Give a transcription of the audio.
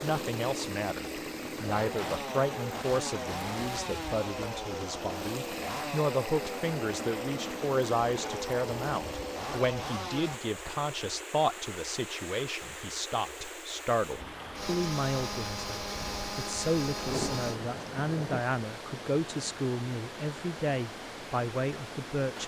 Nothing else mattered. Neither the frightening force of the knees that butted into his body, nor the hooked fingers that reached for his eyes to tear them out. When he did give conscious thought to the situation, he stopped, startled. Really mild Wednesday. With so little snow that Anne and Diana could go to school nearly every day by way of the birch